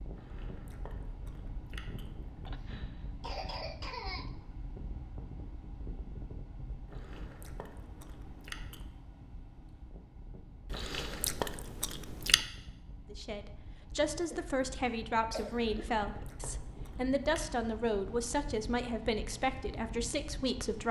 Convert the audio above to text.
The shed, just as the first heavy drops of rain fell, and the dust on the road was such as might have been expected after 6 weeks of dry